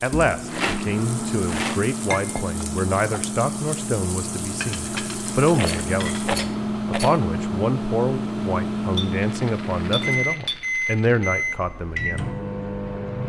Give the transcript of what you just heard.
At last, we came to a great wide plain, where neither stock nor stone was to be seen, but only a gallows pole, upon which one poor wight hung dancing upon nothing at all, and their knight caught them again.